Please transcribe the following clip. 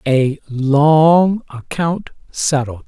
A long account settled.